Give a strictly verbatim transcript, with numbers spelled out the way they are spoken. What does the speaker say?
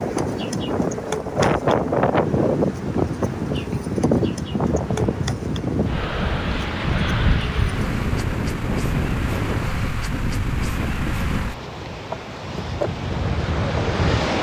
(no speech)